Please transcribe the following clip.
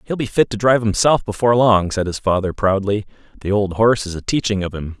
"He'll be fit to drive himself before long," said his father proudly. "The old horse is a teaching of him."